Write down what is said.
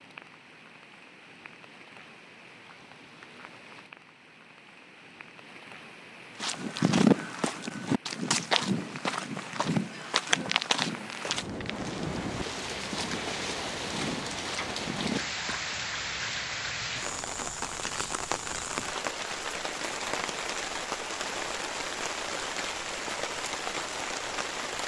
(no speech)